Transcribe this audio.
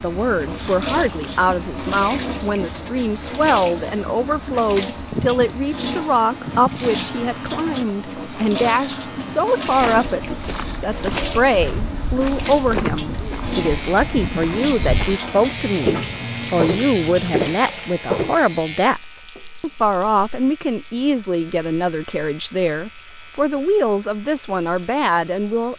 The words were hardly out of his mouth when the stream swelled and overflowed till it reached the rock up which he had climbed, and dashed so far up it that the spray flew over him. "It is lucky for you that you spoke to me, or you would have met with a horrible death." "Far off, and we can easily get another carriage there, for the wheels of this one are bad and will